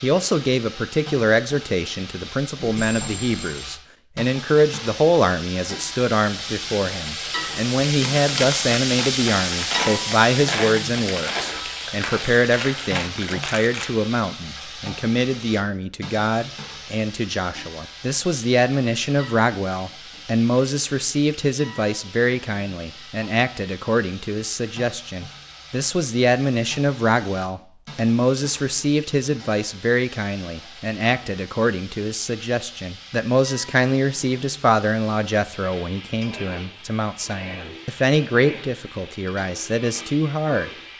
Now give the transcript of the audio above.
He also gave a particular exhortation to the principal men of the Hebrews, and encouraged the whole army as it stood armed before him. And when he had thus animated the army, both by his words and works, and prepared everything, he retired to a mountain, and committed the army to God and to Joshua. This was the admonition of Raguel, and Moses received his advice very kindly, and acted according to his suggestion. This was the admonition of Raguel, and Moses received his advice very kindly, and acted according to his suggestion. That Moses kindly received his father-in-law Jethro when he came to him to Mount Sinai. If any great difficulty arise that is too hard,